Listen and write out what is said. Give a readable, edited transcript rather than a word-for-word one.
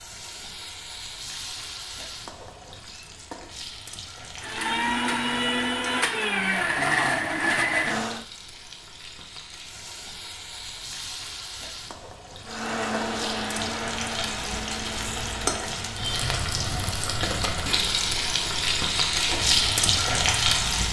(no speech)